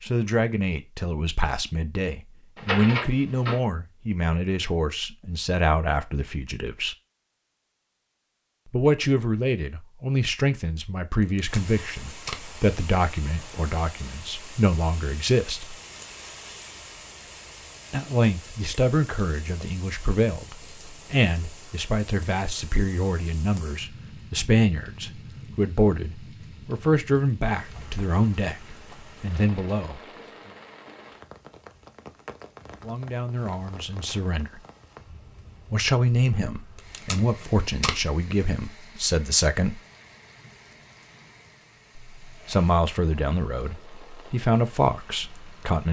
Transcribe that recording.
So the dragon ate till it was past midday, and when he could eat no more, he mounted his horse and set out after the fugitives. But what you have related only strengthens my previous conviction that the document or documents no longer exist. At length, the stubborn courage of the English prevailed, and, despite their vast superiority in numbers, the Spaniards, who had boarded, were first driven back to their own deck, and then below, flung down their arms and surrendered. "What shall we name him, and what fortune shall we give him?" said the second. Some miles further down the road, he found a fox caught in